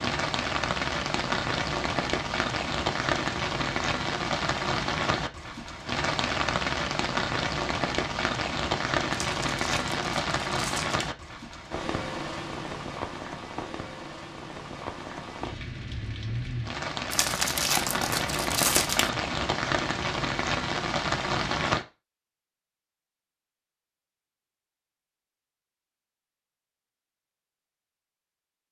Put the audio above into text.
(no speech)